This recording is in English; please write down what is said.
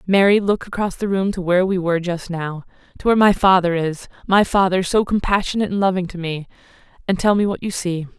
Mary, look across the room to where we were just now, to where my father is, my father so compassionate and loving to me, and tell me what you see.